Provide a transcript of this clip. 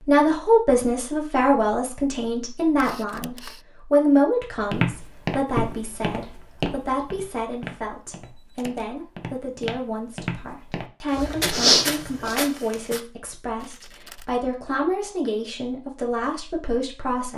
Now the whole business of a farewell is contained in that line. When the moment comes, let that be said and felt, and then let the dear ones depart. Can unfortunately combined voices expressed by their clamorous negation of the last proposed process